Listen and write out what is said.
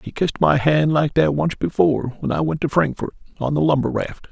He kissed my hand like that once before when I went to Frankfurt on the lumber raft.